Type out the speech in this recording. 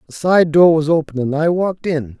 The side door was open and I walked in.